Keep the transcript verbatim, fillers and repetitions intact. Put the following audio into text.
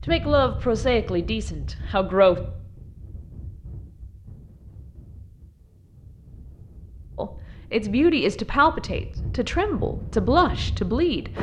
To make love prosaically decent, how gross. Its beauty is to palpitate, to tremble, to blush, to bleed.